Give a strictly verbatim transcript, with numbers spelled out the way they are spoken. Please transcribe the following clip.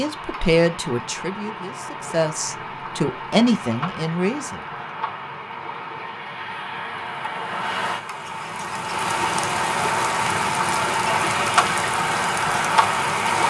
He is prepared to attribute his success to anything in reason.